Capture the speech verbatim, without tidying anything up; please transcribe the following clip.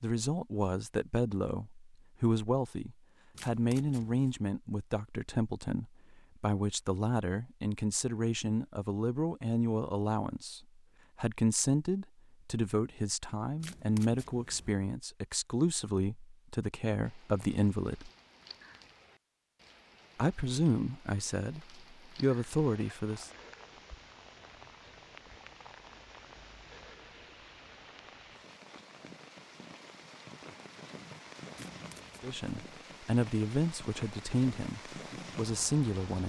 The result was that Bedloe, who was wealthy, had made an arrangement with Doctor Templeton, by which the latter, in consideration of a liberal annual allowance, had consented to devote his time and medical experience exclusively to the care of the invalid. "I presume," I said, "you have authority for this." And of the events which had detained him was a singular one